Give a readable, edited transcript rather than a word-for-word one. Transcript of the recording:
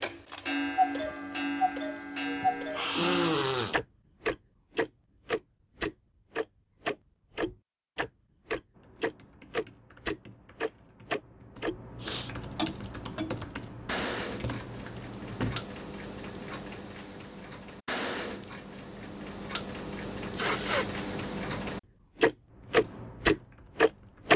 (no speech)